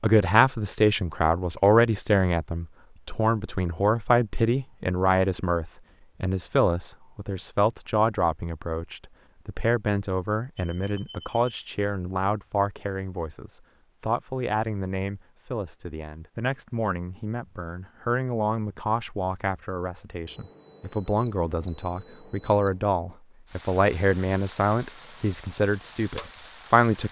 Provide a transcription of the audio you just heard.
A good half of the station crowd was already staring at them, torn between horrified pity and riotous mirth, and as Phyllis, with her svelte jaw-dropping, approached, the pair bent over and emitted a college cheer in loud, far-carrying voices, thoughtfully adding the name Phyllis to the end. The next morning, he met Byrne, hurrying along McCosh Walk after a recitation. If a blonde girl doesn't talk, we call her a doll. If a light-haired man is silent, he's considered stupid. Finally took